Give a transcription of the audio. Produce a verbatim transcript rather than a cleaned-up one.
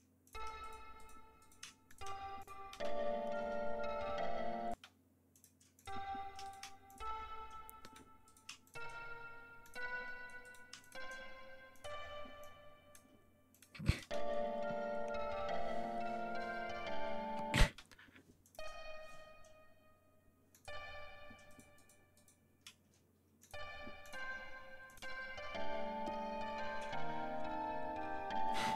(no speech)